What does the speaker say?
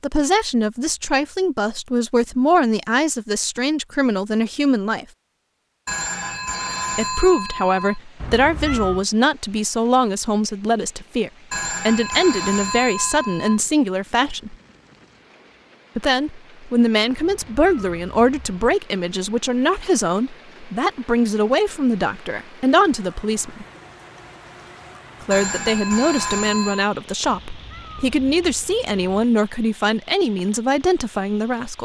The possession of this trifling bust was worth more in the eyes of this strange criminal than a human life. It proved, however, that our vigil was not to be so long as Holmes had led us to fear, and it ended in a very sudden and singular fashion. But then, when the man commits burglary in order to break images which are not his own, that brings it away from the doctor and on to the policeman. Declared that they had noticed a man run out of the shop. He could neither see anyone nor could he find any means of identifying the rascal.